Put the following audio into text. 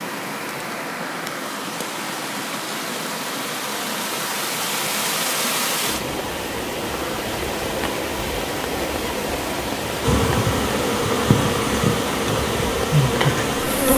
(no speech)